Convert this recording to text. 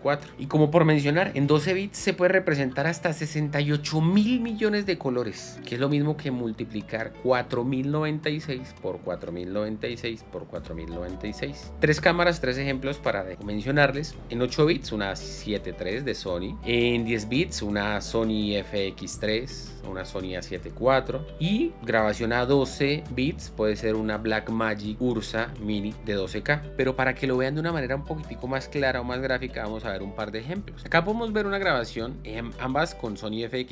4. Y como por mencionar, en 12 bits se puede representar hasta 68.000 millones de colores, que es lo mismo que multiplicar 4096 por 4096 por 4096. 3 cámaras, 3 ejemplos para mencionarles. En 8 bits una 7 III de Sony, en 10 bits una Sony FX3, una Sony A7 IV, y grabación a 12 bits puede ser una Blackmagic Ursa Mini de 12K. Pero para que lo vean de una manera un poquitico más clara o más gráfica, vamos a ver un par de ejemplos. Acá podemos ver una grabación, ambas con Sony FX